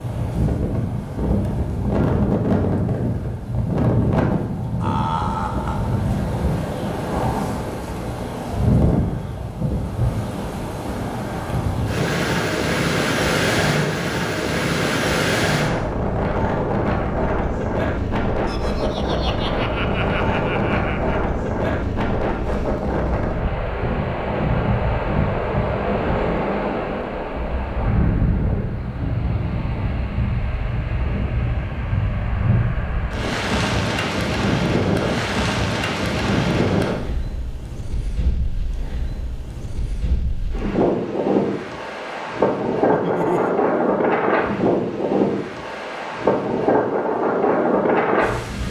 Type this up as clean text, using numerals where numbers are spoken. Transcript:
(no speech)